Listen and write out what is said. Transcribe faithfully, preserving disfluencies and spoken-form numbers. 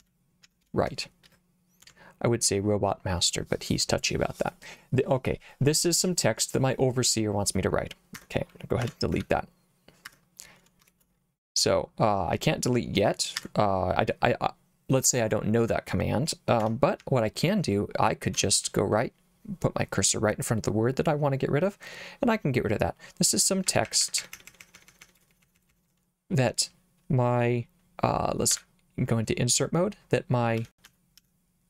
Right. I would say robot master, but he's touchy about that. The, okay, this is some text that my overseer wants me to write. Okay, I'm gonna go ahead and delete that. So uh, I can't delete yet. Uh, I, I, I, let's say I don't know that command, um, but what I can do, I could just go right, put my cursor right in front of the word that I want to get rid of, and I can get rid of that. This is some text that my, uh, let's go into insert mode, that my